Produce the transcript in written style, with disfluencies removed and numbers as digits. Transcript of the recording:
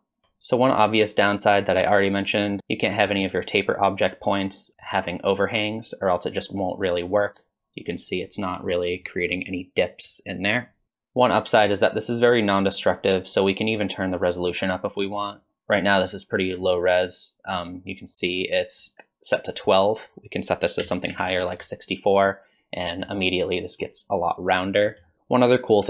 So one obvious downside that I already mentioned, you can't have any of your taper object points having overhangs or else it just won't really work. You can see it's not really creating any dips in there. One upside is that this is very non-destructive, so we can even turn the resolution up if we want. Right now this is pretty low res. You can see it's set to 12. We can set this to something higher like 64 and immediately this gets a lot rounder. One other cool thing